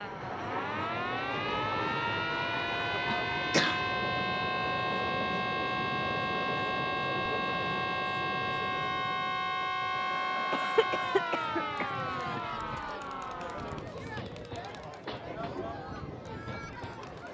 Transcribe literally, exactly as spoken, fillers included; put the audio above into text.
(no speech)